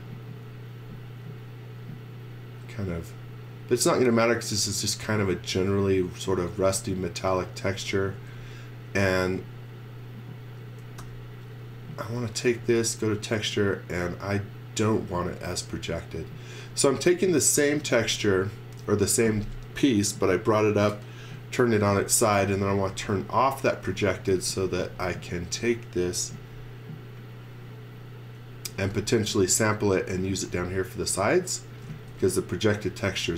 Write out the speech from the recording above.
kind of, but it's not going to matter because this is just kind of a generally sort of rusty metallic texture. And I want to take this, go to texture, and I don't want it as projected. So I'm taking the same texture or the same piece, but I brought it up, turned it on its side, and then I want to turn off that projected so that I can take this and potentially sample it and use it down here for the sides, because the projected texture